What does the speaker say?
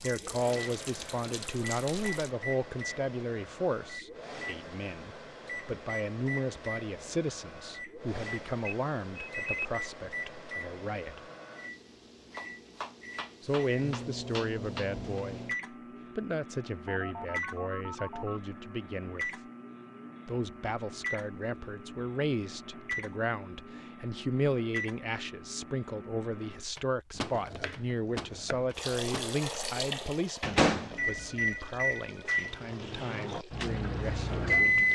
Their call was responded to not only by the whole constabulary force, 8 men, but by a numerous body of citizens who had become alarmed at the prospect of a riot. So ends the story of a bad boy, but not such a very bad boy as I told you to begin with. Those battle-scarred ramparts were razed to the ground, and humiliating ashes sprinkled over the historic spot near which a solitary lynx-eyed policeman was seen prowling from time to time during the rest of the winter.